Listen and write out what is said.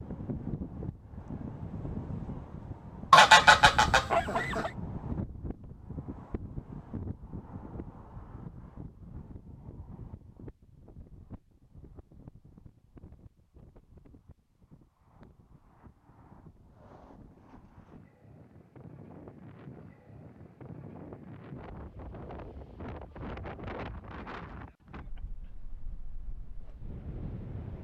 (no speech)